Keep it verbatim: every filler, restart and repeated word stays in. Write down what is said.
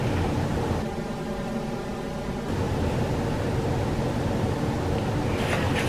(no speech)